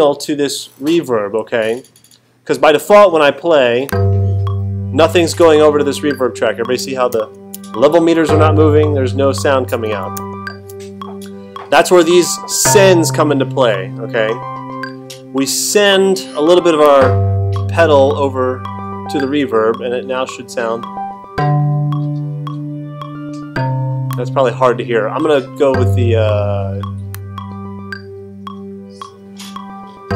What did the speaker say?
to this reverb, okay? Because by default when I play, nothing's going over to this reverb track. Everybody see how the level meters are not moving? There's no sound coming out. That's where these sends come into play, okay? We send a little bit of our pedal over to the reverb, and it now should sound... That's probably hard to hear. I'm going to go with the...